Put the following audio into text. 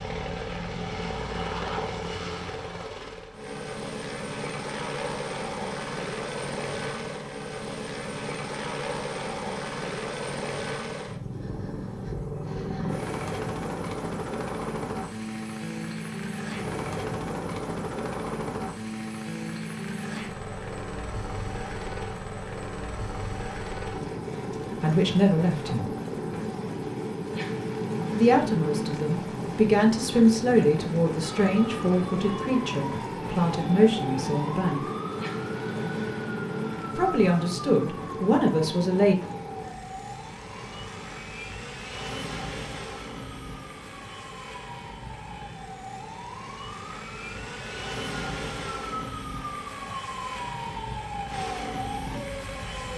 And which never left him. The outermost of them began to swim slowly toward the strange four-footed creature planted motionless on the bank. Probably understood one of us was a lady.